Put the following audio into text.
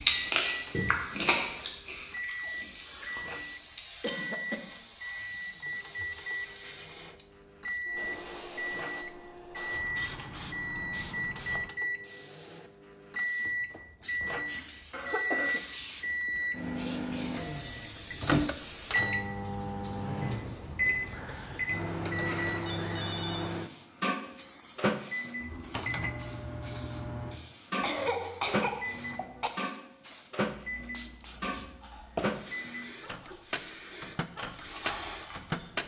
(no speech)